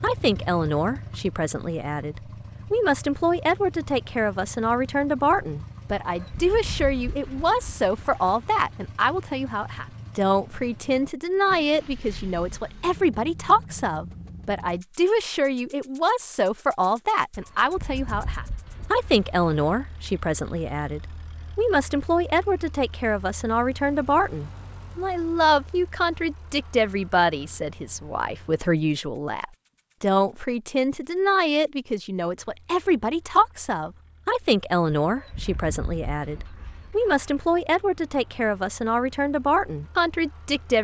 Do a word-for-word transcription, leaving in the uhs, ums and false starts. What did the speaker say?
I think, Elinor," she presently added, "we must employ Edward to take care of us in our return to Barton." "But I do assure you it was so for all that, and I will tell you how it happened. Don't pretend to deny it, because you know it's what everybody talks of. But I do assure you it was so for all that, and I will tell you how it happened. I think, Elinor," she presently added, "we must employ Edward to take care of us in our return to Barton." "My love, you contradict everybody," said his wife, with her usual laugh. "Don't pretend to deny it, because you know it's what everybody talks of." "I think, Elinor," she presently added, "we must employ Edward to take care of us in our return to Barton." "Contradict everybody.